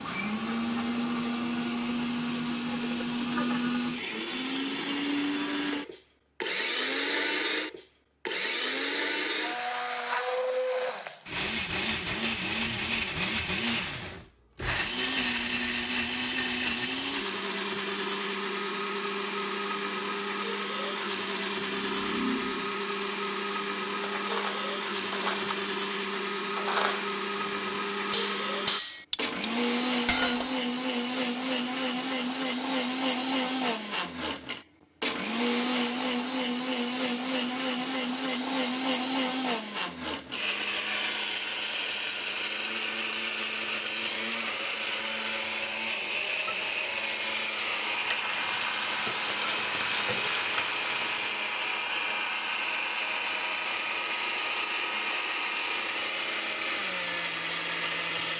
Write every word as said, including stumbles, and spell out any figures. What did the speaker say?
(no speech)